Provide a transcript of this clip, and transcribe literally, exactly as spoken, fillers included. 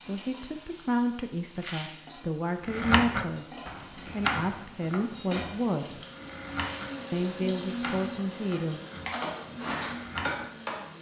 So he took the crown to Issachar, the worker in Machir, and asked him what it was. Then Bill, the sporting hero.